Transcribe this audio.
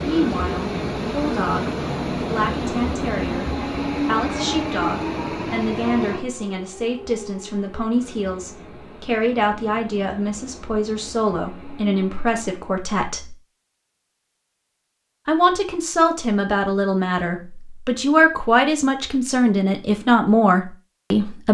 Meanwhile, Bulldog, Black and Tan Terrier, Alex Sheepdog, and the gander hissing at a safe distance from the pony's heels carried out the idea of Mrs. Poyser's solo in an impressive quartet. I want to consult him about a little matter, but you are quite as much concerned in it, if not more,